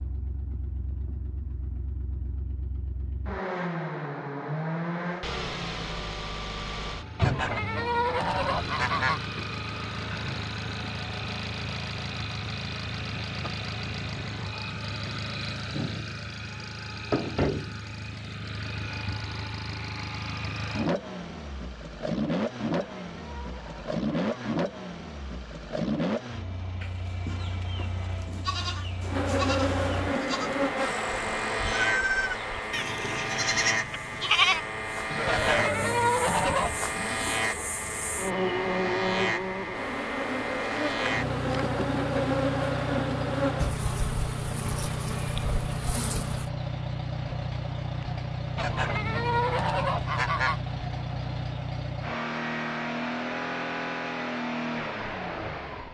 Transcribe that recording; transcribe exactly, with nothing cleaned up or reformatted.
(no speech)